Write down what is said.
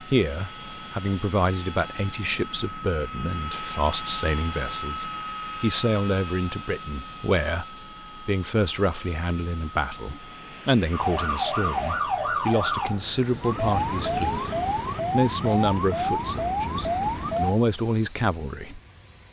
Here, having provided about 80 ships of burden and fast-sailing vessels, he sailed over into Britain, where, being first roughly handled in a battle, and then caught in a storm, he lost a considerable part of his fleet, no small number of foot soldiers, and almost all his cavalry.